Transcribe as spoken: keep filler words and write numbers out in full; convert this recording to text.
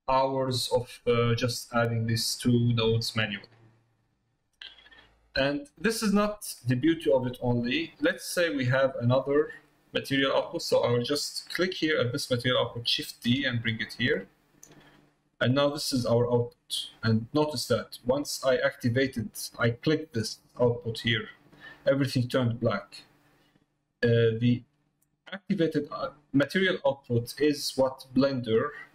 hours of uh, just adding these two nodes manually. And this is not the beauty of it only. Let's say we have another material output. So I will just click here at this material output, Shift D, and bring it here. And now this is our output. And notice that once I activated, I clicked this output here, everything turned black. Uh, the activated uh, material output is what Blender